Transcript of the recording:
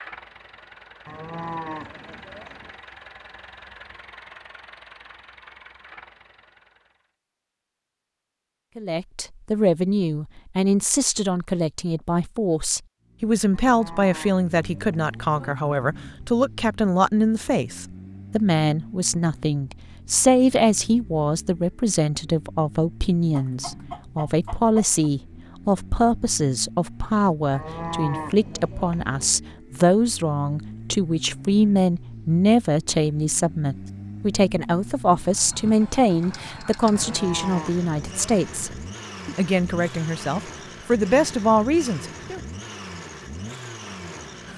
Collect the revenue, and insisted on collecting it by force. He was impelled by a feeling that he could not conquer, however, to look Captain Lawton in the face. The man was nothing, save as he was the representative of opinions, of a policy, of purposes, of power to inflict upon us those wrongs to which free men never tamely submit. We take an oath of office to maintain the Constitution of the United States. Again correcting herself, for the best of all reasons.